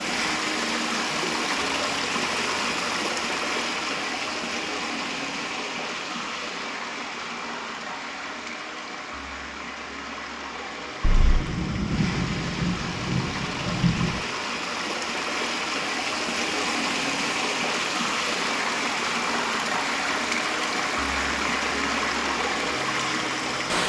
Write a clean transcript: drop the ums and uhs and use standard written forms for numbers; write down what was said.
(no speech)